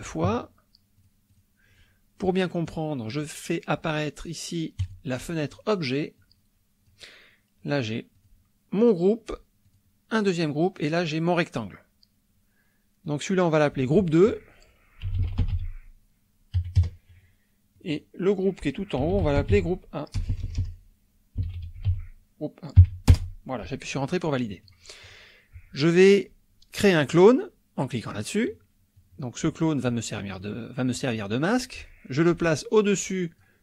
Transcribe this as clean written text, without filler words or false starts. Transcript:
fois. Pour bien comprendre, je fais apparaître ici la fenêtre objet. Là j'ai mon groupe, un deuxième groupe, et là j'ai mon rectangle. Donc celui-là on va l'appeler groupe 2. Et le groupe qui est tout en haut, on va l'appeler groupe 1. Groupe 1. Voilà, j'appuie sur Entrée pour valider. Je vais créer un clone en cliquant là-dessus. Donc ce clone va me servir de masque. Je le place au-dessus